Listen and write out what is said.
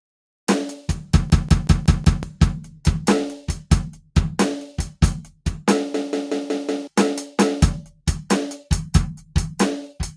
(no speech)